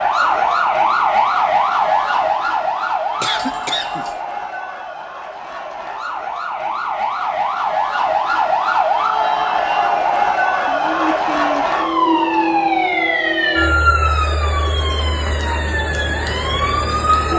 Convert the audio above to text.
(no speech)